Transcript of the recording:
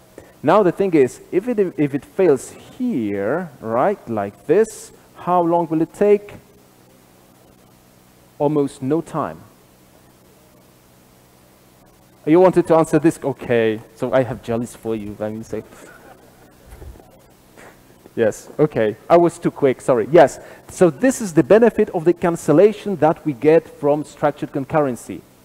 Now the thing is, if it fails here, right, like this, how long will it take? Almost no time. You wanted to answer this? Okay, so I have jellies for you. Let me say. Yes, okay, I was too quick, sorry. Yes, so this is the benefit of the cancellation that we get from structured concurrency.